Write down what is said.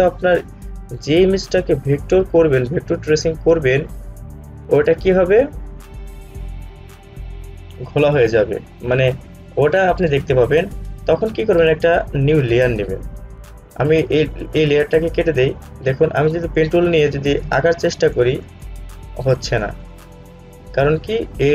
আপনার যে ইমেজটাকে ভেক্টর করবেন, ভেক্টর ট্রেসিং করবেন, ওটা কি হবে, ঘোলা হয়ে যাবে, মানে ওটা আপনি দেখতে পাবেন। তখন কি করবেন, একটা নিউ লেয়ার নেবেন। আমি এই লেয়ারটাকে কেটে দেই। দেখুন আমি যদি পেন টুল নিয়ে যদি আঁকার চেষ্টা করি, হচ্ছে না, কারণ কি